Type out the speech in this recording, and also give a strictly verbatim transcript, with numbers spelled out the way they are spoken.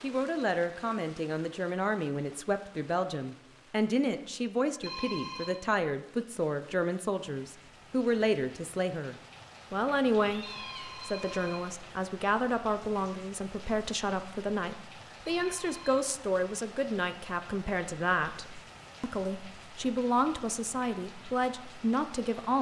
He wrote a letter commenting on the German army when it swept through Belgium, and in it she voiced her pity for the tired, footsore German soldiers who were later to slay her. "Well, anyway," said the journalist, as we gathered up our belongings and prepared to shut up for the night, "the youngster's ghost story was a good nightcap compared to that." Luckily, she belonged to a society pledged not to give alms